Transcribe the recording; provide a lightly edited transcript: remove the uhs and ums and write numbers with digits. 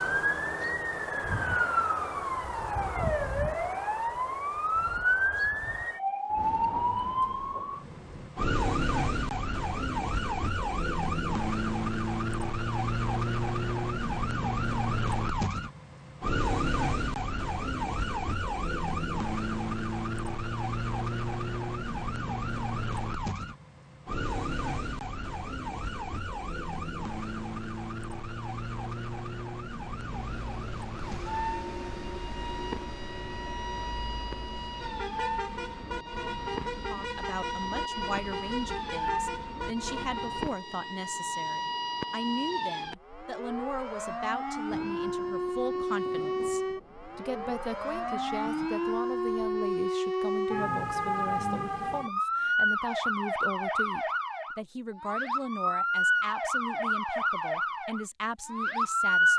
Wider range of things than she had before thought necessary. I knew then that Lenora was about to let me into her full confidence. To get better acquainted, she asked that one of the young ladies should come into her box for the rest of the performance, and Natasha moved over to eat. That he regarded Lenora as absolutely impeccable and as absolutely satisfied.